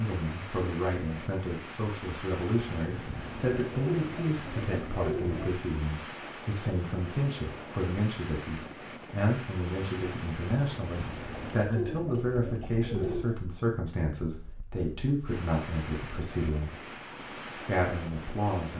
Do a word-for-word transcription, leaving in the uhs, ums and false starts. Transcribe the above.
from the right and center socialist revolutionaries said that they refused to take part in the proceeding, the same from Kinship for the Mensheviki, and from the Menshevik internationalists that until the verification of certain circumstances, they too could not enter the proceeding. Scattering applause